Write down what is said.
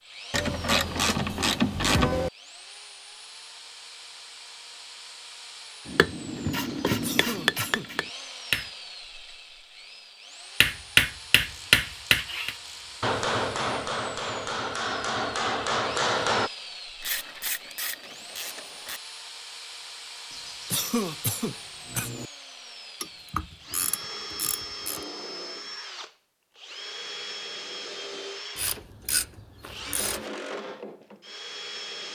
(no speech)